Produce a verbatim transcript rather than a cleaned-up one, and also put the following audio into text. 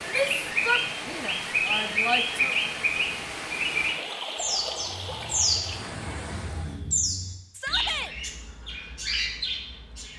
I'd like to. Stop it!